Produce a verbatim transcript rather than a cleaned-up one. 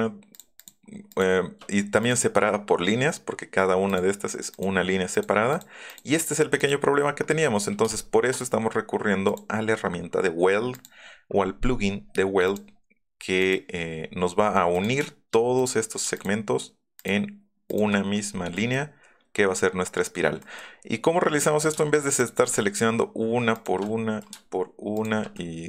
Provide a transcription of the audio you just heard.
Eh, y también separada por líneas, porque cada una de estas es una línea separada, y este es el pequeño problema que teníamos. Entonces por eso estamos recurriendo a la herramienta de Weld o al plugin de Weld, que eh, nos va a unir todos estos segmentos en una misma línea que va a ser nuestra espiral. ¿Y cómo realizamos esto? En vez de estar seleccionando una por una por una y